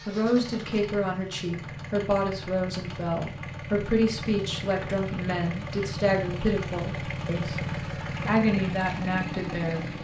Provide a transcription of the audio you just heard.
A rose did caper on her cheek, her bodice rose and fell, her pretty speech, like drunken men, did stagger pitiful. Agony that enacted there.